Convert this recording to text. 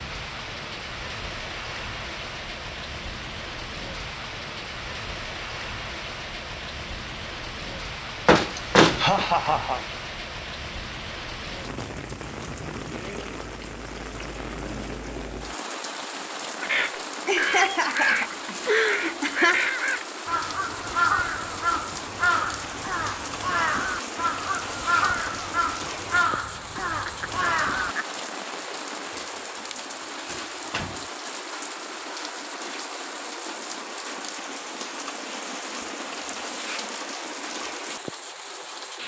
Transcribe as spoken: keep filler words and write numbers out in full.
Ha ha ha ha.